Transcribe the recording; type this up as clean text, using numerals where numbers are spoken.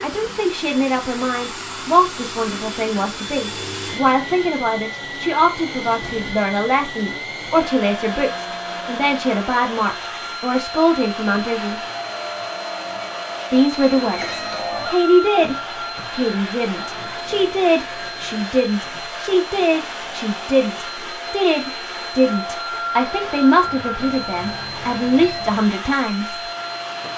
I don't think she'd made up her mind what this wonderful thing was to be. While thinking about it, she often forgot to learn a lesson, or to lace her boots, and then she had a bad mark, or a scolding from Aunt Izzie. These were the words: Katy did. Katy didn't. She did. She didn't. She did. She didn't. Did. Didn't. I think they must have repeated them at least 100 times.